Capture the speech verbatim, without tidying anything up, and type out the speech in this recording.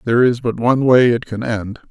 There is but one way it can end.